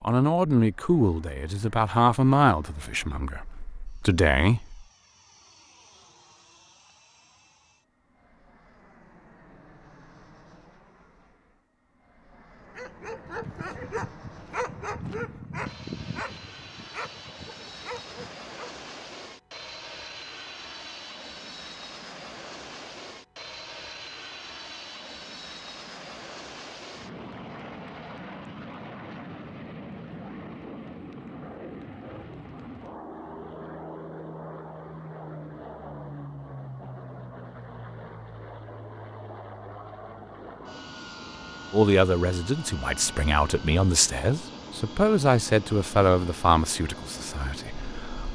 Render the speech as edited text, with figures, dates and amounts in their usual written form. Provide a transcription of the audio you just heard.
On an ordinary cool day, it is about half a mile to the fishmonger. Today, all the other residents who might spring out at me on the stairs. Suppose I said to a fellow of the Pharmaceutical Society,